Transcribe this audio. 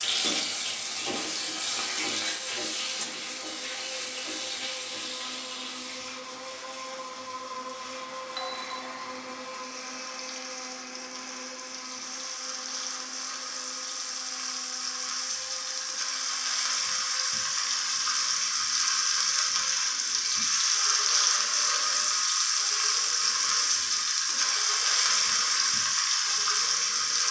(no speech)